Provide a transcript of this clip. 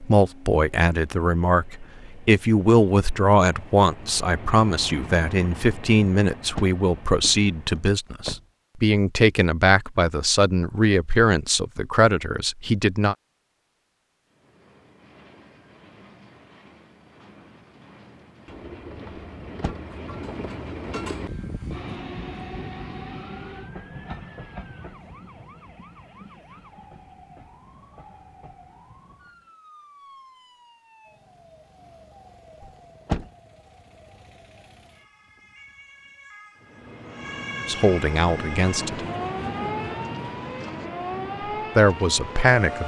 Maltboy added the remark, "If you will withdraw at once, I promise you that in 15 minutes we will proceed to business." Being taken aback by the sudden reappearance of the creditors, he did not holding out against it. There was a panic of